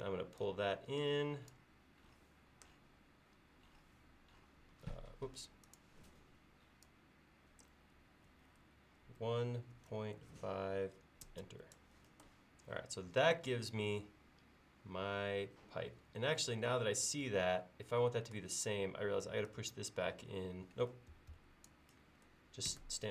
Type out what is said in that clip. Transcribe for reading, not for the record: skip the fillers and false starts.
I'm going to pull that in. Oops. 1.5, enter. All right, so that gives me my pipe. And actually, now that I see that, if I want that to be the same, I realize I got to push this back in. Nope. Just stand.